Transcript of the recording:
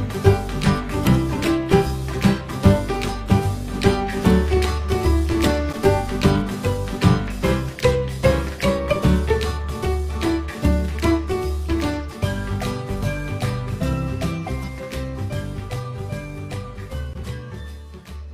(no speech)